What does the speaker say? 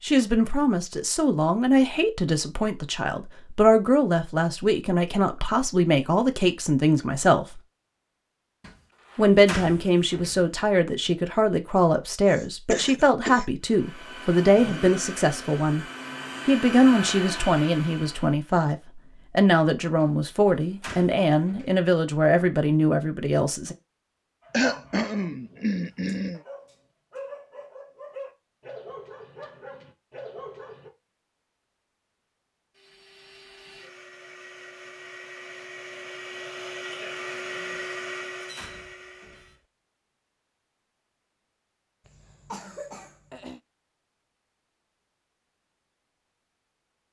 She has been promised it so long, and I hate to disappoint the child, but our girl left last week and I cannot possibly make all the cakes and things myself. When bedtime came, she was so tired that she could hardly crawl upstairs, but she felt happy too, for the day had been a successful one. He had begun when she was 20 and he was 25, and now that Jerome was 40, and Anne, in a village where everybody knew everybody else's...